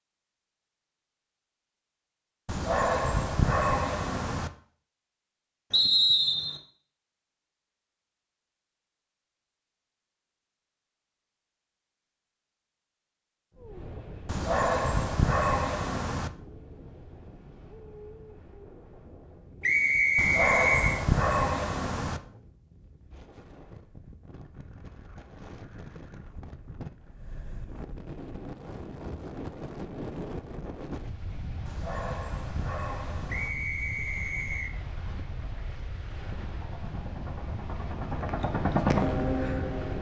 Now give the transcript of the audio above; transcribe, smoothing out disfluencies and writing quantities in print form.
(no speech)